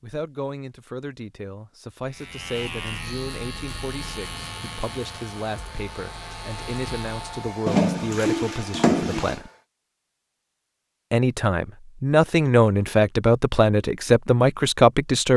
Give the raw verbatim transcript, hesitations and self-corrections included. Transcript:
Without going into further detail, suffice it to say that in June eighteen forty-six, he published his last paper, and in it announced to the world his theoretical position for the planet. Any time. Nothing known, in fact, about the planet except the microscopic disturbance